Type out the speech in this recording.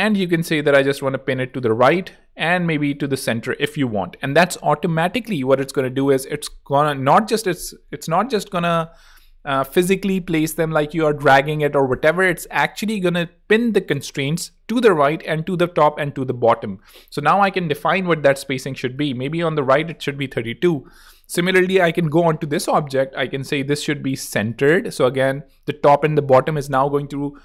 And you can say that I just want to pin it to the right and maybe to the center if you want. And that's automatically what it's going to do is it's not just gonna physically place them like you are dragging it or whatever. It's actually going to pin the constraints to the right and to the top and to the bottom. So now I can define what that spacing should be. Maybe on the right it should be 32. Similarly, I can go onto this object. I can say this should be centered. So again, the top and the bottom is now going to